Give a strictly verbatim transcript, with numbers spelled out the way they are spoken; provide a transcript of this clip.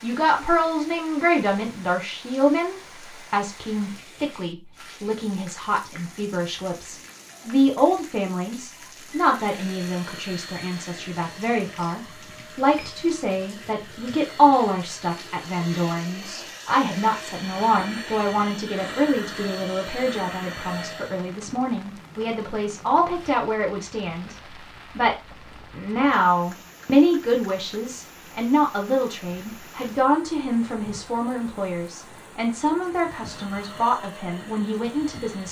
You got pearls named engraved on it, Darsh Yeoman? Asked King thickly, licking his hot and feverish lips. The old families, not that any of them could trace their ancestry back very far, liked to say that we get all our stuff at Van Doren's. I had not set an alarm, though I wanted to get up early to do the little repair job I had promised for early this morning. We had the place all picked out where it would stand. But now, many good wishes, and not a little trade, had gone to him from his former employers, and some of their customers bought of him when he went into business